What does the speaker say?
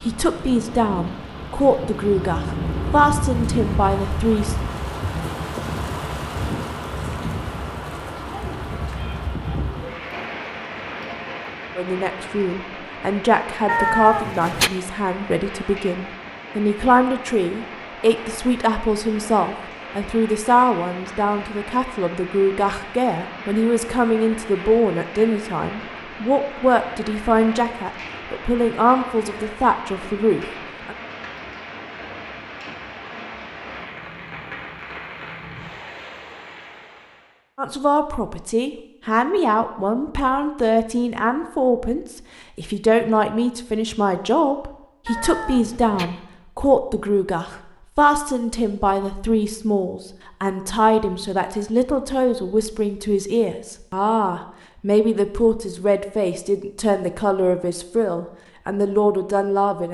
He took these down, caught the Gruagach, fastened him by the three in the next room, and Jack had the carving knife in his hand ready to begin. Then he climbed a tree, ate the sweet apples himself, and threw the sour ones down to the cattle of the Gruagach Gaire. When he was coming into the bawn at dinner time, what work did he find Jack at but pulling armfuls of the thatch off the roof, of our property? Hand me out £1.13 and 4p if you don't like me to finish my job. He took these down, caught the Gruagach, fastened him by the three smalls, and tied him so that his little toes were whispering to his ears. Ah, maybe the porter's red face didn't turn the colour of his frill, and the Lord of Dunlavin